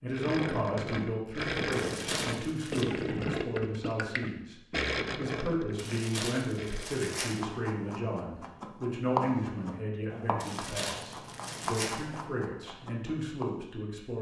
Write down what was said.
In his own cause, he built 3 forts and 2 schools to explore the South Seas, his purpose being to enter the Pacific through the Strait of Magellan, which no Englishman had yet ventured past, built 3 frigates and 2 sloops to explore